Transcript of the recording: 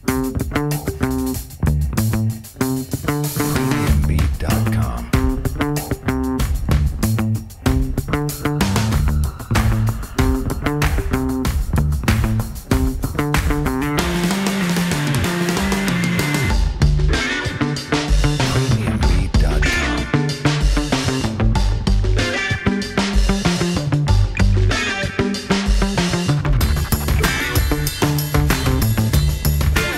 Premiumbeat.com.